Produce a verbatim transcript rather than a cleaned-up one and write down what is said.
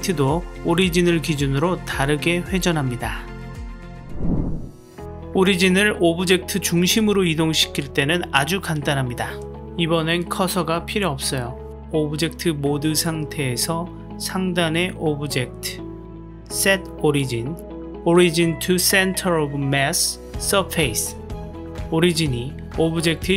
도 오리진을 기준으로 다르게 회전합니다. 오리진을 오브젝트 중심으로 이동시킬 때는 아주 간단합니다. 이번엔 커서가 필요 없어요. 오브젝트 모드 상태에서 상단의 오브젝트 Set Origin, Origin to Center of Mass Surface. 오리진이 오브젝트